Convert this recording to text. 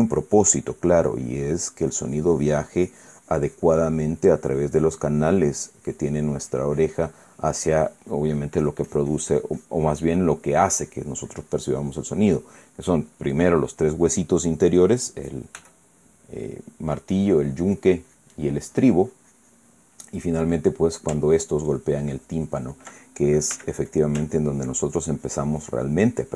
un propósito claro, y es que el sonido viaje adecuadamente a través de los canales que tiene nuestra oreja hacia, obviamente, lo que produce, o más bien lo que hace que nosotros percibamos el sonido, que son primero los 3 huesitos interiores, el martillo, el yunque y el estribo, y finalmente pues cuando estos golpean el tímpano, que es efectivamente en donde nosotros empezamos realmente a